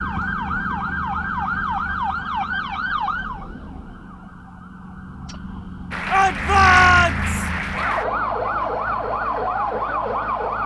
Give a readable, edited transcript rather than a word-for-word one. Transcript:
Advance!